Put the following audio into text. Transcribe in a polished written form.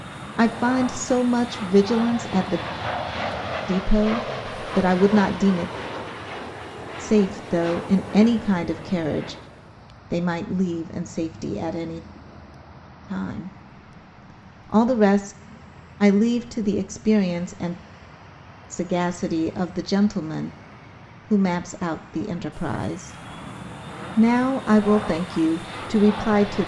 I find so much vigilance at the depot that I would not deem it safe, though in any kind of carriage they might leave in safety at any time. All the rest I leave to the experience and sagacity of the gentleman who maps out the enterprise. Now I will thank you to reply to